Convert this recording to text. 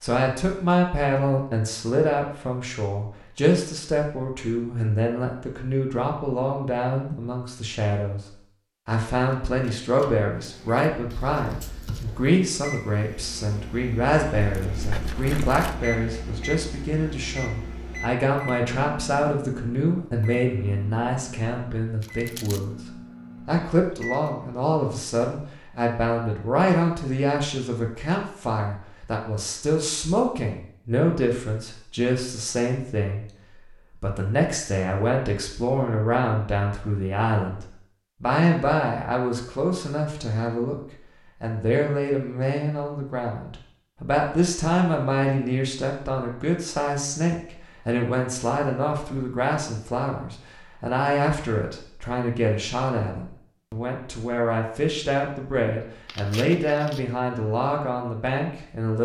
So I took my paddle and slid out from shore, just a step or two, and then let the canoe drop along down amongst the shadows. I found plenty strawberries, ripe and prime, green summer grapes, and green raspberries, and green blackberries was just beginning to show. I got my traps out of the canoe and made me a nice camp in the thick woods. I clipped along, and all of a sudden I bounded right onto the ashes of a campfire that was still smoking. No difference, just the same thing. But the next day I went exploring around down through the island. By and by I was close enough to have a look, and there lay a man on the ground. About this time I mighty near stepped on a good-sized snake, and it went sliding off through the grass and flowers, and I after it, trying to get a shot at him. I went to where I fished out the bread and lay down behind a log on the bank in a little